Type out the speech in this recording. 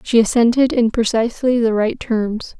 She assented in precisely the right terms.